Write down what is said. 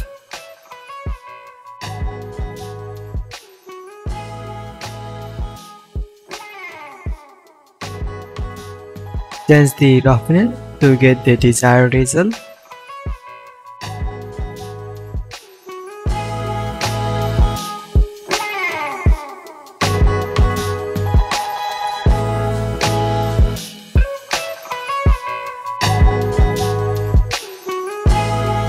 Change the roughness to get the desired result.